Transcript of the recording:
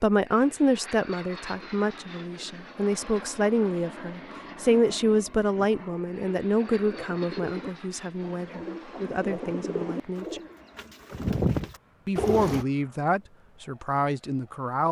But my aunts and their stepmother talked much of Alicia, and they spoke slightingly of her, saying that she was but a light woman and that no good would come of my Uncle Hugh's having wed her, with other things of a like nature. Before we leave that, surprised in the corral,